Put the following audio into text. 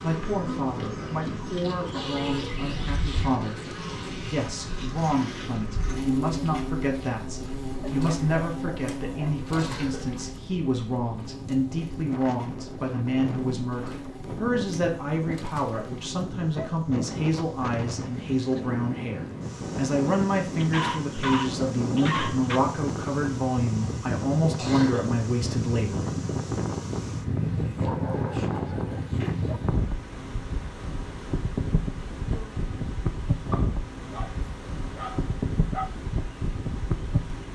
My poor father, my poor, wrong, unhappy father. Yes, wrong, Clement. You must not forget that. You must never forget that in the first instance he was wronged, and deeply wronged, by the man who was murdered. Hers is that ivory power which sometimes accompanies hazel eyes and hazel brown hair. As I run my fingers through the pages of the limp, morocco-covered volume, I almost wonder at my wasted labor.